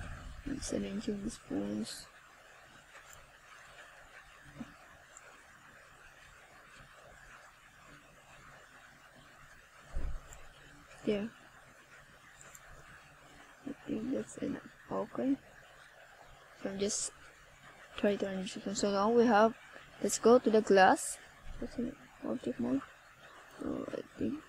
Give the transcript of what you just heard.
Instead of these fools. Yeah. I think that's enough. Okay. So I'm just try to understand. So now we have, let's go to the glass. What's in object mode? So I think